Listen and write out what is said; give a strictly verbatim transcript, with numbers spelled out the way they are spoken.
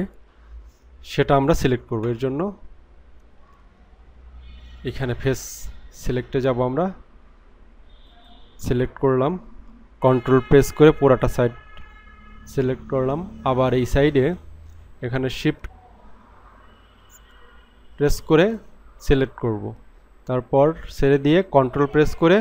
সেটা আমরা সিলেক্ট করব। এর জন্য এখানে ফেস সিলেক্টে যাব, আমরা সিলেক্ট করলাম, কন্ট্রোল প্রেস করে পুরাটা সাইড সিলেক্ট করলাম। আবার এই সাইডে এখানে শিফট প্রেস করে সিলেক্ট করব, তারপর ছেড়ে দিয়ে কন্ট্রোল প্রেস করে